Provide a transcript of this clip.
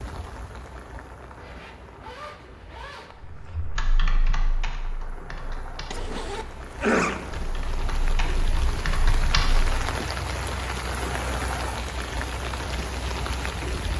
(no speech)